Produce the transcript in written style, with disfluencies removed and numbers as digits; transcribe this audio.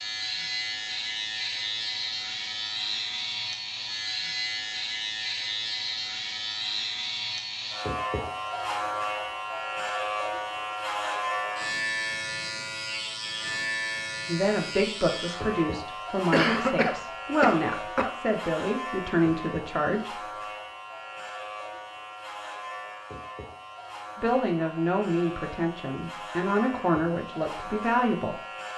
And then a big book was produced for Margaret's tapes. "Well now," said Billy, returning to the charge. Building of no mean pretensions, and on a corner which looked to be valuable.